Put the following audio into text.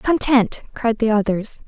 "Content!" cried the others.